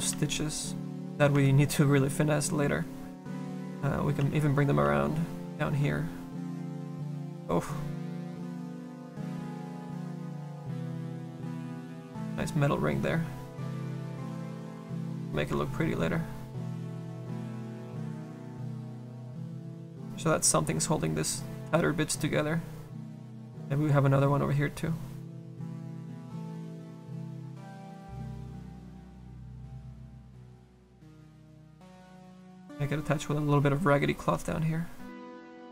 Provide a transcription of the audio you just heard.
stitches that we need to really finesse later. We can even bring them around down here. Oh. Nice metal ring there. Make it look pretty later. So that something's holding this tighter bits together. Maybe we have another one over here too. Make it attached with a little bit of raggedy cloth down here.